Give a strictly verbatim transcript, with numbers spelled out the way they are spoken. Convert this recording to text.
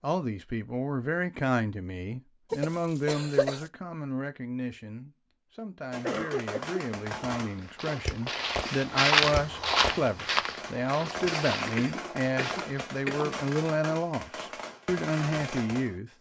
All these people were very kind to me, and among them there was a common recognition, sometimes very agreeably finding expression, that I was clever. They all stood about me as if they were a little at a loss. I was an unhappy youth.